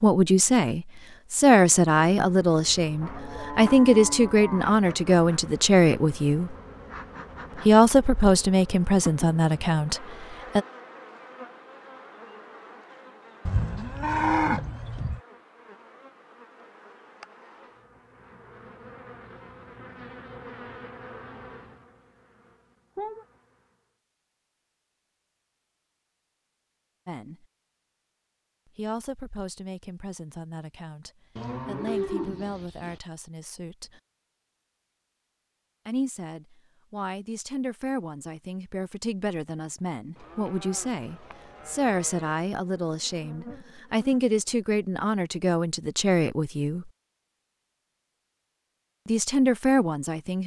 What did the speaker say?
What would you say?" "Sir," said I, a little ashamed, "I think it is too great an honor to go into the chariot with you." He also proposed to make him presents on that account. He also proposed to make him presents on that account. At length he prevailed with Aretas in his suit. And he said, "Why, these tender fair ones, I think, bear fatigue better than us men. What would you say?" "Sir," said I, a little ashamed, "I think it is too great an honor to go into the chariot with you." "These tender fair ones, I think,